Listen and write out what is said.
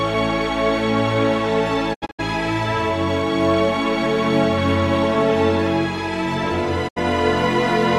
(no speech)